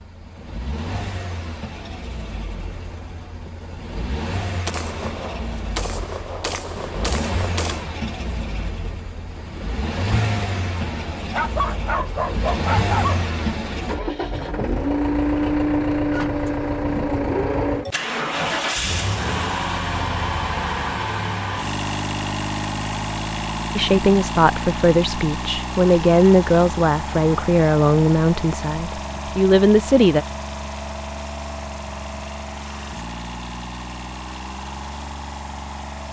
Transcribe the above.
Shaping a spot for further speech, when again the girl's laugh rang clear along the mountainside. You live in the city that...